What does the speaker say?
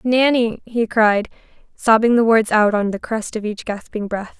"Nanny," he cried, sobbing the words out on the crest of each gasping breath.